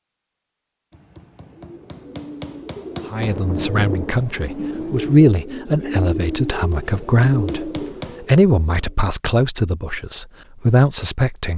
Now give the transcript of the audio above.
Higher than the surrounding country was really an elevated hummock of ground. Anyone might have passed close to the bushes without suspecting